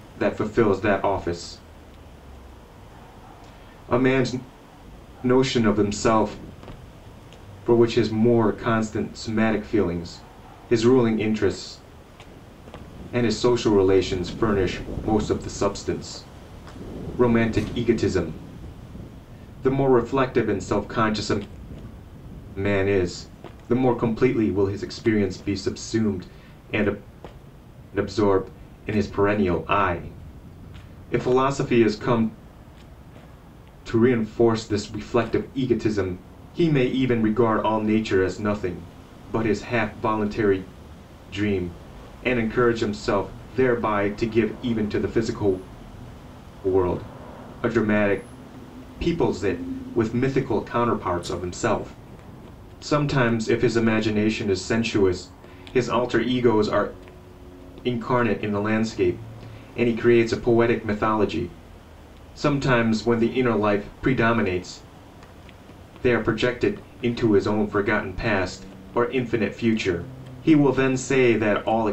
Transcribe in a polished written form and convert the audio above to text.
that fulfills that office. A man's notion of himself, for which his more constant somatic feelings, his ruling interests, and his social relations furnish most of the substance. Romantic egotism. The more reflective and self-conscious a man is, the more completely will his experience be subsumed and absorbed in his perennial I. If philosophy has come to reinforce this reflective egotism, he may even regard all nature as nothing but his half-voluntary dream, and encourage himself thereby to give even to the physical world a dramatic peoples it with mythical counterparts of himself. Sometimes, if his imagination is sensuous, his alter egos are incarnate in the landscape, and he creates a poetic mythology. Sometimes, when the inner life predominates, they are projected into his own forgotten past or infinite future. He will then say that all